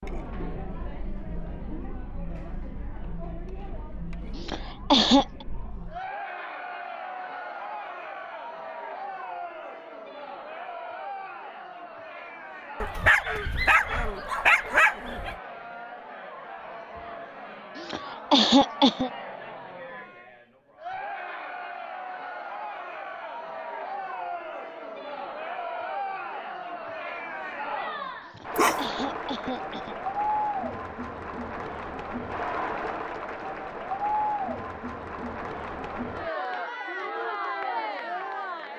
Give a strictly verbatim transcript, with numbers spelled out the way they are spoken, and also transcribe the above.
(no speech)